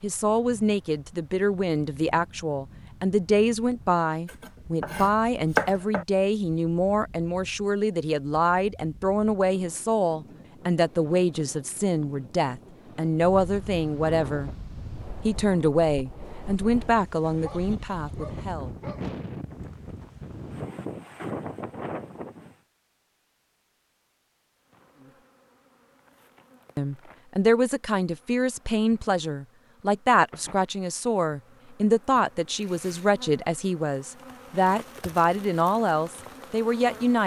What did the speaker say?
His soul was naked to the bitter wind of the actual, and the days went by, and every day he knew more and more surely that he had lied and thrown away his soul, and that the wages of sin were death, and no other thing whatever. He turned away, and went back along the green path with hell. And there was a kind of fierce pain-pleasure, like that of scratching a sore, in the thought that she was as wretched as he was, that, divided in all else, they were yet united.